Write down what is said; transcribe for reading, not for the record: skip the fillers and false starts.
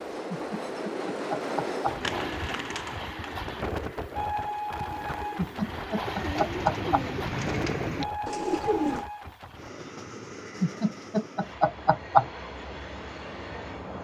(no speech)